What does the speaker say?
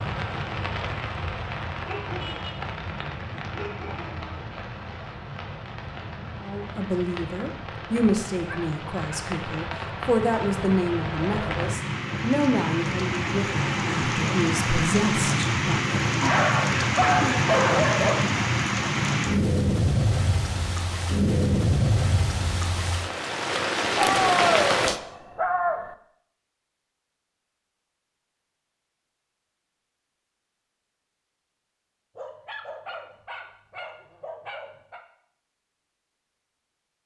A believer? You mistake me, cries Cooper, for that was the name of the Methodist. No man can be wicked after he is possessed by